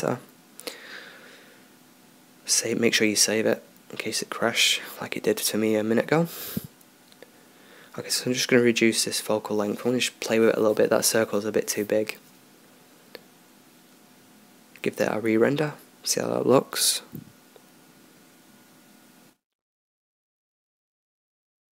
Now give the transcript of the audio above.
Make sure you save it in case it crashes like it did to me a minute ago. Okay, so I'm just going to reduce this focal length. I want to just play with it a little bit. That circle is a bit too big. Give that a re-render. See how that looks.